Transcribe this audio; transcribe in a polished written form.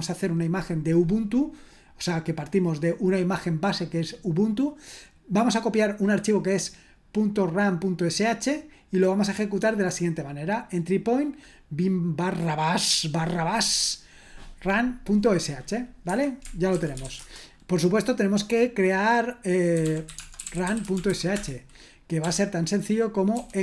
a hacer una imagen de Ubuntu, o sea que partimos de una imagen base que es Ubuntu. Vamos a copiar un archivo que es .ram.sh y lo vamos a ejecutar de la siguiente manera: entry point bin /bash run.sh, ¿vale? Ya lo tenemos. Por supuesto tenemos que crear run.sh, que va a ser tan sencillo como